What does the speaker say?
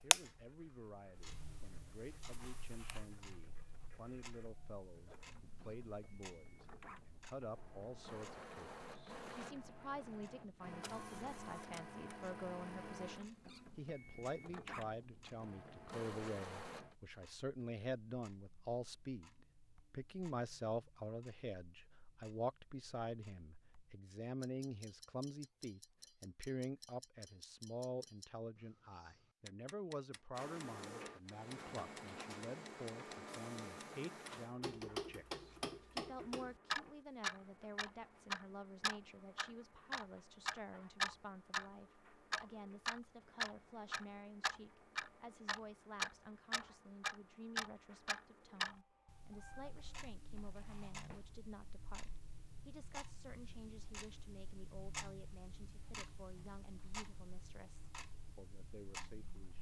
Here was every variety, from a great ugly chimpanzee, funny little fellows who played like boys, cut up all sorts of capers. He seemed surprisingly dignified and self-possessed, I fancied, for a girl in her position. He had politely tried to tell me to curve away, which I certainly had done with all speed. Picking myself out of the hedge, I walked beside him, examining his clumsy feet and peering up at his small, intelligent eye. There never was a prouder mind than Madame Cluck when she led forth a family of 8 downy little chicks. He felt more acutely than ever that there were depths in her lover's nature that she was powerless to stir into responsive life. Again, the sensitive color flushed Marian's cheek as his voice lapsed unconsciously into a dreamy retrospective tone, and a slight restraint came over her manner which did not depart. He discussed certain changes he wished to make in the old Elliott mansion to fit it for a young and beautiful mistress. That they were safely